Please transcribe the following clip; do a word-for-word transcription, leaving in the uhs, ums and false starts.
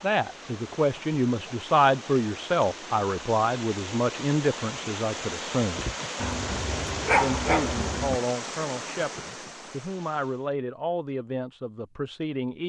"That is a question you must decide for yourself," I replied, with as much indifference as I could assume. Then Susan called on Colonel Shepard, to whom I related all the events of the preceding evening.